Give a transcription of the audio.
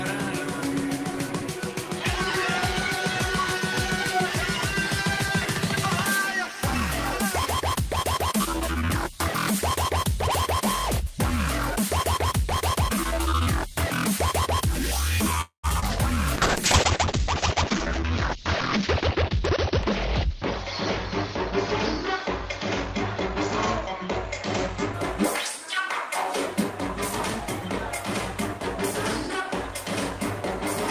(no speech)